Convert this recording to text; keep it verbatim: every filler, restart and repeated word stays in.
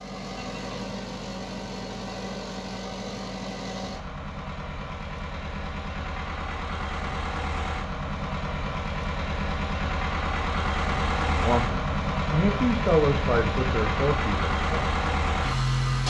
Well, can you please tell us why I put their selfies in?